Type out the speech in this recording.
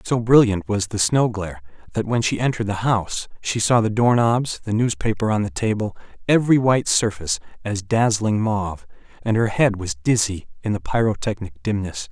So brilliant was the snow glare that when she entered the house, she saw the doorknobs, the newspaper on the table, every white surface as dazzling mauve, and her head was dizzy in the pyrotechnic dimness.